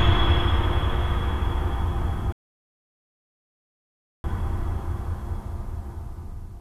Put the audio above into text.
(no speech)